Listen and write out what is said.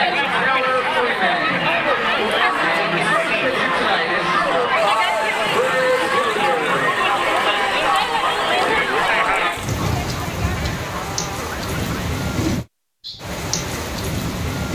(no speech)